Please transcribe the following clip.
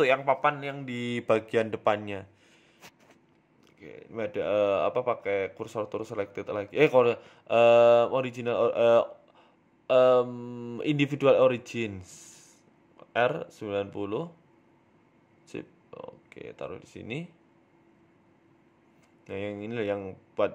yang papan yang di bagian depannya. Oke, ini ada pakai kursor terus selected lagi. Original individual origins R90. Sip. Oke, taruh di sini. Nah, yang ini yang buat